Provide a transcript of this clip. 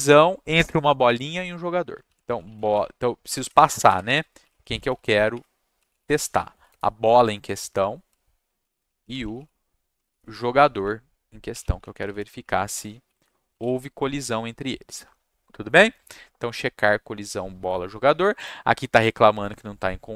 divisão entre uma bolinha e um jogador. Então eu preciso passar, né? Quem que eu quero testar? A bola em questão e o jogador em questão, que eu quero verificar se houve colisão entre eles. Tudo bem? Então, checar colisão bola-jogador. Aqui está reclamando que não está em